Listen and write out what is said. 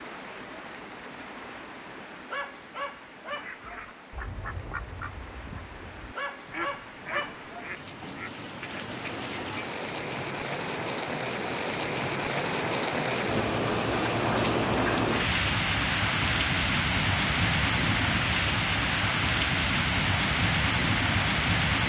(no speech)